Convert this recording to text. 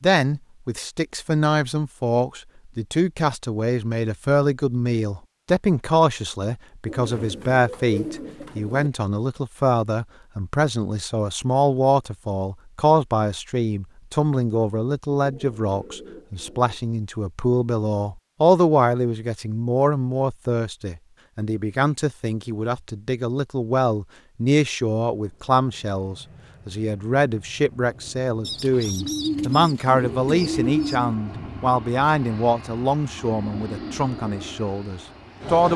Then, with sticks for knives and forks, the two castaways made a fairly good meal. Stepping cautiously because of his bare feet, he went on a little farther and presently saw a small waterfall caused by a stream tumbling over a little ledge of rocks and splashing into a pool below. All the while he was getting more and more thirsty, and he began to think he would have to dig a little well near shore with clamshells, as he had read of shipwrecked sailors doing. The man carried a valise in each hand, while behind him walked a longshoreman with a trunk on his shoulders. "Stored